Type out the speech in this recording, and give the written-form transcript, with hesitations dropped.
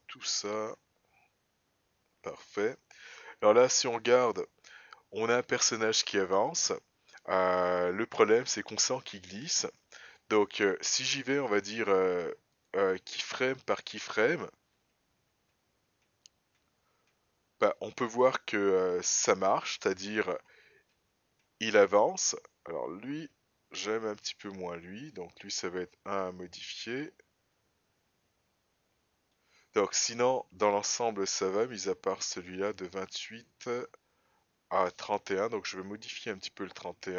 tout ça. Parfait. Alors là, si on regarde, on a un personnage qui avance. Le problème, c'est qu'on sent qu'il glisse. Donc, si j'y vais, on va dire keyframe par keyframe, bah, on peut voir que ça marche, c'est-à-dire il avance. Alors lui, j'aime un petit peu moins lui, donc lui ça va être 1 à modifier. Donc sinon, dans l'ensemble ça va, mis à part celui-là de 28 à 31, donc je vais modifier un petit peu le 31.